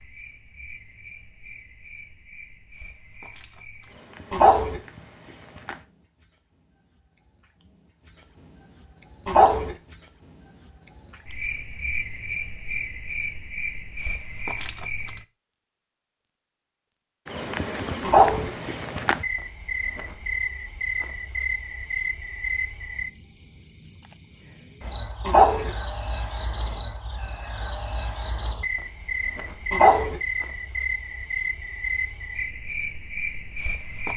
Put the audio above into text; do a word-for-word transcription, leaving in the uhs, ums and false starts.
(no speech)